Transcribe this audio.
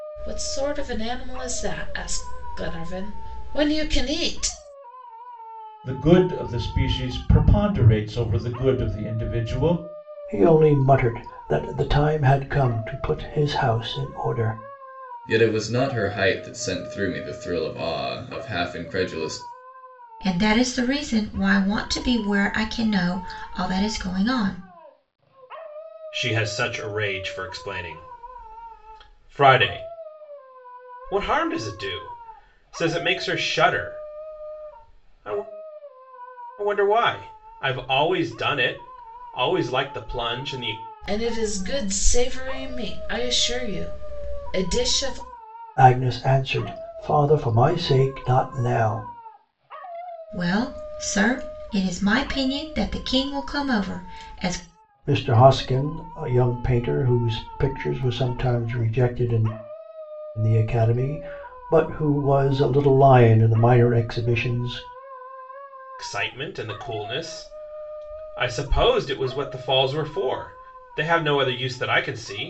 "What sort of an animal is that?" asked Glenarvan. "One you can eat." The good of the species preponderates over the good of the individual. He only muttered that the time had come to put his house in order. Yet it was not her height that sent through me the thrill of awe, of half-incredulous. "And that is the reason why I want to be where I can know all that is going on." She has such a rage for explaining. Friday. What harm does it do? Says it makes her shudder. I wonder why. I've always done it. Always liked the plunge and the... "And it is good savory meat, I assure you. A dish of..." Agnes answered, "Father, for my sake, not now." "Well, sir, it is my opinion that the king will come over, as..." Mr. Hoskin, a young painter whose pictures were sometimes rejected in the Academy, but who was a little lion in the minor exhibitions. Excitement and the coolness. I supposed it was what the falls were for. They have no other use that I can see.